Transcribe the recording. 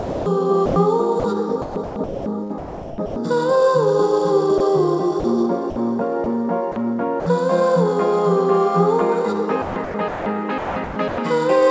(no speech)